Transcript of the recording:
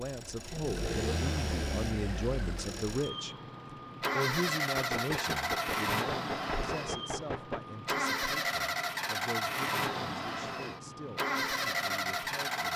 glance of hope and alleviate on the enjoyments of the rich, or whose imagination would not possess itself by anticipation of those good things which fate still